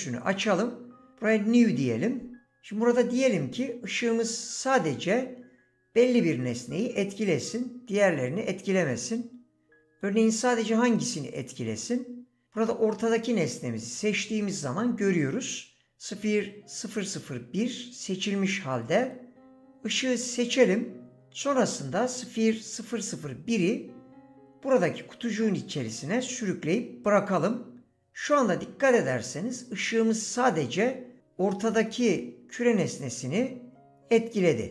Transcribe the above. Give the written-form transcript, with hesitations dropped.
Şunu açalım. Buraya new diyelim. Şimdi burada diyelim ki ışığımız sadece belli bir nesneyi etkilesin. Diğerlerini etkilemesin. Örneğin sadece hangisini etkilesin? Burada ortadaki nesnemizi seçtiğimiz zaman görüyoruz. Sphere 001 seçilmiş halde. Işığı seçelim. Sonrasında Sphere 001'i buradaki kutucuğun içerisine sürükleyip bırakalım. Şu anda dikkat ederseniz ışığımız sadece ortadaki küre nesnesini etkiledi.